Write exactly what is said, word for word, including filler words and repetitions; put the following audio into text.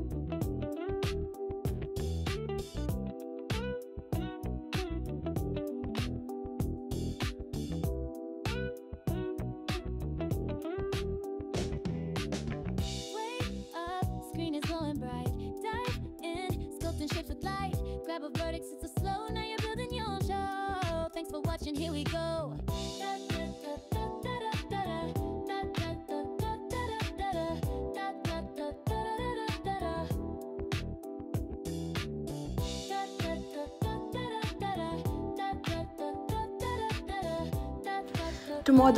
Shapes with light, grab a verdict, it's so slow, now you're building your own show. Thanks for watching, here we go. Da, da, da, da, da, da, da, da, da, da, da, da, da, da, da, da, da.